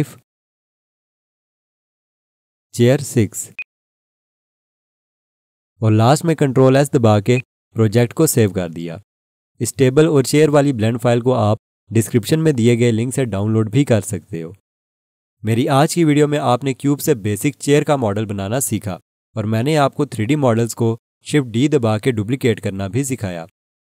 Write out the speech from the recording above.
chair 6 और last में Ctrl S दबा के प्रोजेक्ट को सेव कर दिया। इस टेबल और चेयर वाली ब्लेंड फाइल को आप डिस्क्रिप्शन में दिए गए लिंक से डाउनलोड भी कर सकते हो। मेरी आज की वीडियो में आपने क्यूब से बेसिक चेयर का मॉडल बनाना सीखा और मैंने आपको 3D मॉडल्स को Shift D दबा के डुप्लीकेट करना भी सिखाया।